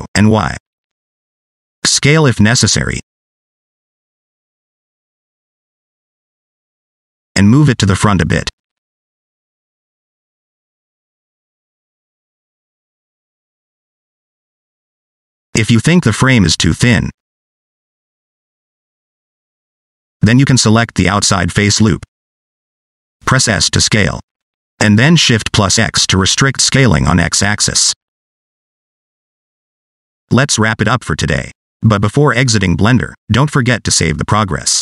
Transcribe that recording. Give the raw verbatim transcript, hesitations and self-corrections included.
and Y. Scale if necessary, and move it to the front a bit. If you think the frame is too thin, then you can select the outside face loop. Press S to scale, and then Shift plus X to restrict scaling on X-axis. Let's wrap it up for today. But before exiting Blender, don't forget to save the progress.